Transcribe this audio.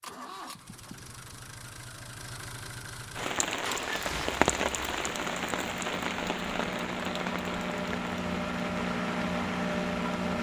(no speech)